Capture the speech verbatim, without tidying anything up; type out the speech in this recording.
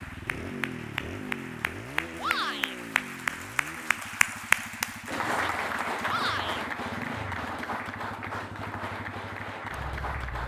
(no speech)